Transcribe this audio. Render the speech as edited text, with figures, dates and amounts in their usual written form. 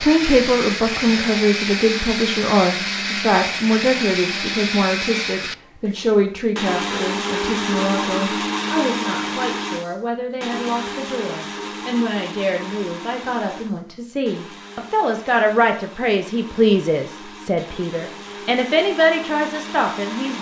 Plain paper or buckram coverage of a good publisher are, in fact, more decorative because more artistic than showy tree casters or teak morocco. I was not quite sure whether they had locked the door, and when I dared move, I got up and went to see. "A fellow's got a right to pray as he pleases," said Peter, "and if anybody tries to stop him, he's